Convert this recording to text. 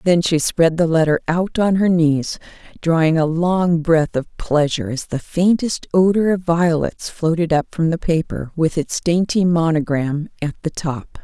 Then she spread the letter out on her knees, drawing a long breath of pleasure as the faintest odor of violets floated up from the paper with its dainty monogram at the top.